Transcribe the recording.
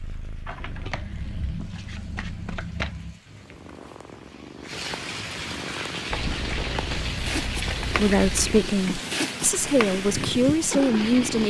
Without speaking, Mrs. Hale was curiously amused and